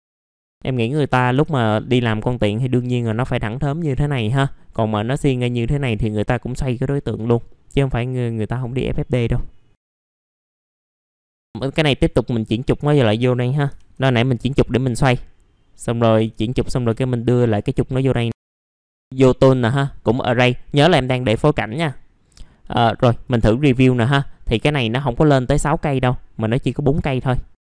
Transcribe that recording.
Em nghĩ người ta lúc mà đi làm con tiện thì đương nhiên là nó phải thẳng thớm như thế này ha. Còn mà nó xiên ngay như thế này thì người ta cũng xoay cái đối tượng luôn, chứ không phải người ta không đi FFD đâu. Cái này tiếp tục mình chuyển trục nó lại vô đây ha. Đó, nãy mình chuyển trục để mình xoay, xong rồi chuyển trục xong rồi cái mình đưa lại cái trục nó vô đây, vô tool nè ha, cũng array. Nhớ là em đang để phối cảnh nha. Rồi mình thử review nè ha, thì cái này nó không có lên tới 6 cây đâu, mà nó chỉ có 4 cây thôi.